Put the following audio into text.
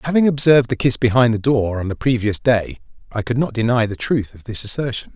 Having observed the kiss behind the door on the previous day, I could not deny the truth of this assertion.